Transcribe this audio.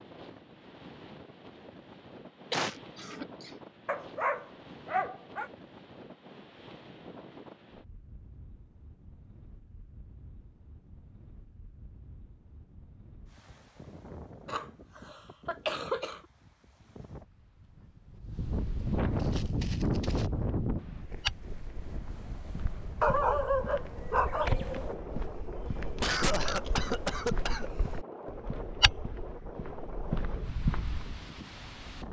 (no speech)